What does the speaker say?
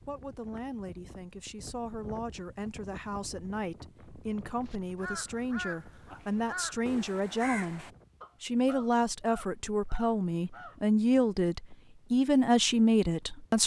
What would the landlady think if she saw her lodger enter the house at night in company with a stranger, and that stranger a gentleman? She made a last effort to repel me, and yielded, even as she made it.